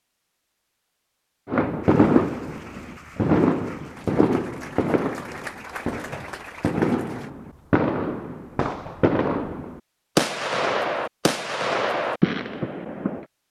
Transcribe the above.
(no speech)